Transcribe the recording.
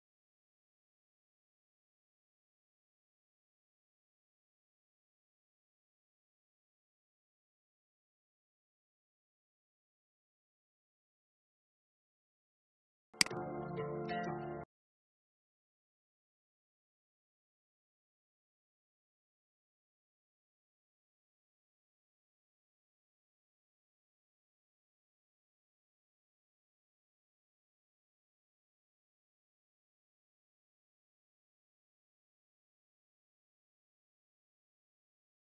(no speech)